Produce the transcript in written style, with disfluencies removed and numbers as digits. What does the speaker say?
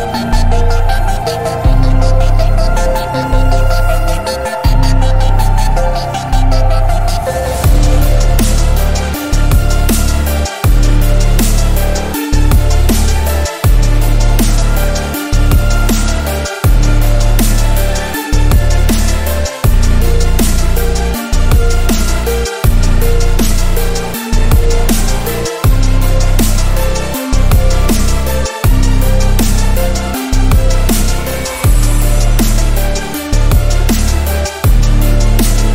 (no speech)